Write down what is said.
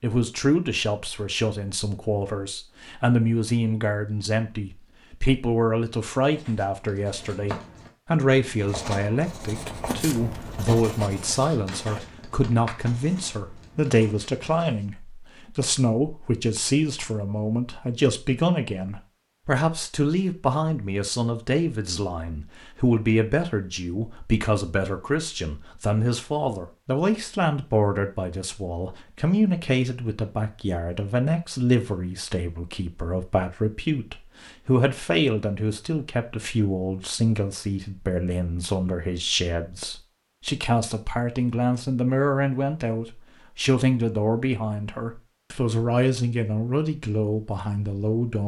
It was true the shops were shut in some quarters, and the museum gardens empty. People were a little frightened after yesterday, and Raphael's dialectic, too, though it might silence her, could not convince her. The day was declining. The snow, which had ceased for a moment, had just begun again. Perhaps to leave behind me a son of David's line, who will be a better Jew, because a better Christian, than his father. The wasteland bordered by this wall communicated with the backyard of an ex-livery stable keeper of bad repute, who had failed and who still kept a few old single-seated berlins under his sheds. She cast a parting glance in the mirror and went out, shutting the door behind her. It was rising in a ruddy glow behind the low dome